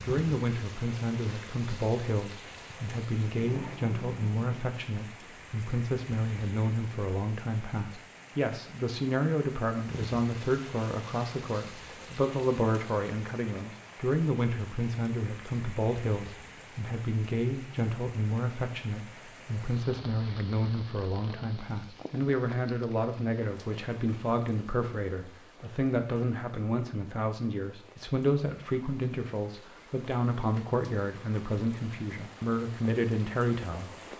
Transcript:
During the winter Prince Andrew had come to Bald Hills, and had been gay, gentle, and more affectionate than Princess Mary had known him for a long time past. Yes, the scenario department is on the 3rd floor across the court, above the laboratory and cutting rooms. During the winter Prince Andrew had come to Bald Hills, and had been gay, gentle, and more affectionate than Princess Mary had known him for a long time past. And we were handed a lot of negative which had been fogged in the perforator, a thing that doesn't happen once in 1,000 years. Its windows at frequent intervals looked down upon the courtyard and the present confusion. Murder committed in Tarrytown,